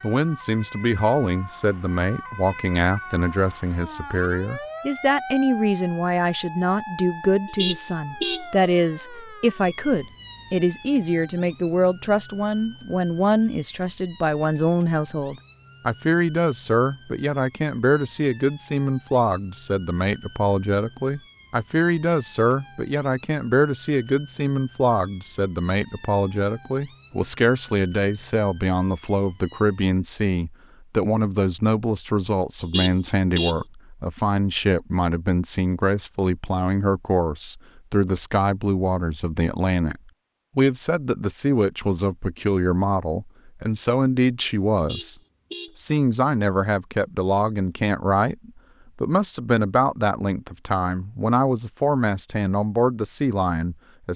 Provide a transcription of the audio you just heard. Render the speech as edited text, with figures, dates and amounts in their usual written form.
"The wind seems to be hauling," said the mate, walking aft and addressing his superior. "Is that any reason why I should not do good to his son? That is, if I could. It is easier to make the world trust one when one is trusted by one's own household." "I fear he does, sir, but yet I can't bear to see a good seaman flogged," said the mate apologetically. "I fear he does, sir, but yet I can't bear to see a good seaman flogged," said the mate apologetically. It was scarcely a day's sail beyond the flow of the Caribbean Sea that one of those noblest results of man's handiwork, a fine ship, might have been seen gracefully ploughing her course through the sky-blue waters of the Atlantic. We have said that the Sea Witch was of peculiar model, and so indeed she was. Seeing I never have kept a log and can't write, but must have been about that length of time when I was a foremast hand on board the Sea Lion, as